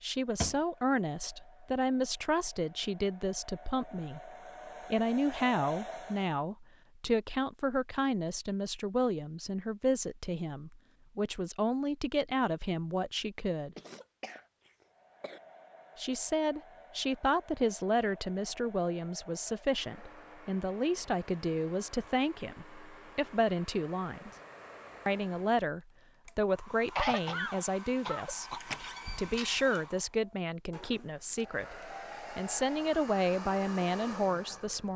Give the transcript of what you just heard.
She was so earnest that I mistrusted she did this to pump me, and I knew how, now, to account for her kindness to Mr. Williams in her visit to him, which was only to get out of him what she could. She said she thought that his letter to Mr. Williams was sufficient, and the least I could do was to thank him, if but in 2 lines, writing a letter, though with great pain as I do this, to be sure this good man can keep no secret, and sending it away by a man and horse this morning.